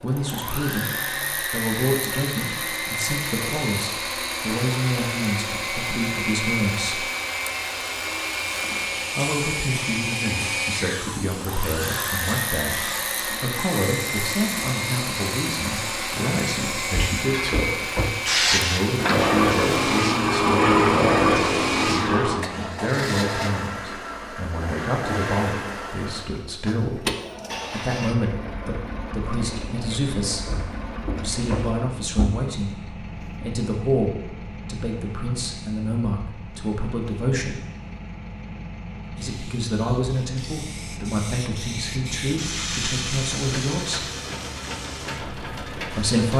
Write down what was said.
When this was proven, they were brought to judgment and sent to the forest for raising their hands to plead for his mercy. I will take you in, he said to the younger pair, and went back. Apollo, for some unaccountable reason, rising as she did so, the mood of the horses were very well timed, and when they got to the bottom, they stood still. At that moment, the priest Mentezufis, preceded by an officer in waiting, entered the hall to beg the prince and the nomarch to a public devotion. Is it because that I was in a temple that my faculties he too should take counsel with the gods? I sent